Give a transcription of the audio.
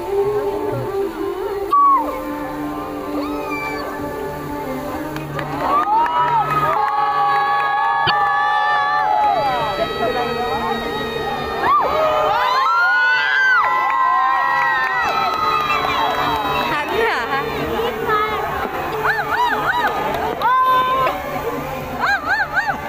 (no speech)